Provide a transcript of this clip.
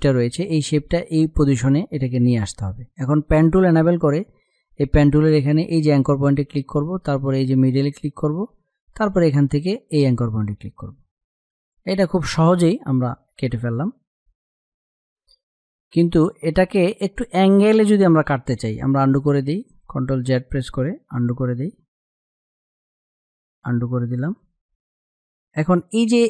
শেপটা রয়েছে এই শেপটা এই পজিশনে এটাকে নিয়ে আসতে হবে। এখন পেন টুল এনেবল করে এই পেন টুলের এখানে এই যে অ্যাঙ্কর পয়েন্টে ক্লিক করব, তারপরে এই যে মিডলে ক্লিক করব, তারপরে এখান থেকে এই অ্যাঙ্কর পয়েন্টে ক্লিক করব। এটা খুব সহজেই আমরা কেটে ফেললাম। কিন্তু এটাকে একটু অ্যাঙ্গেলে যদি আমরা কাটতে চাই, আমরা আন্ডু করে দিই, কন্ট্রোল জেড প্রেস করে আন্ডু করে দিই, আন্ডু করে দিলাম। এখন এই যে